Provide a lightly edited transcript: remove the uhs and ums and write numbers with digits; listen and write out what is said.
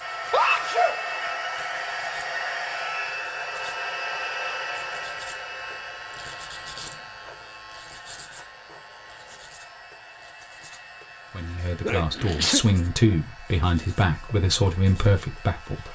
When he heard the glass door swing to behind his back with a sort of imperfect backboard.